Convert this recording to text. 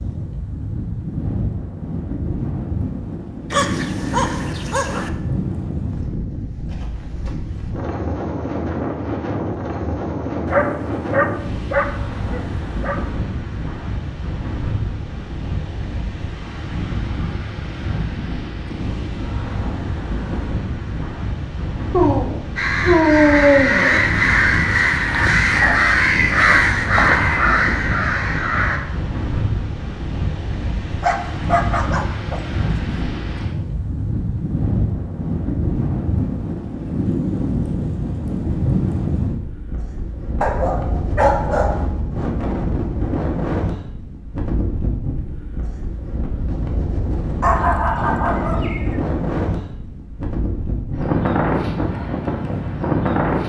(no speech)